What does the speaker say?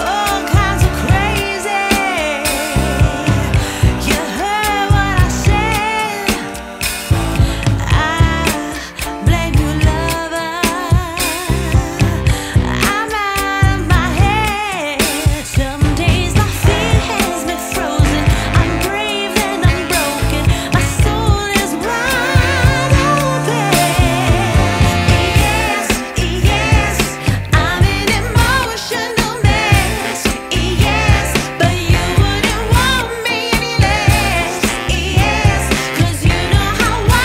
(no speech)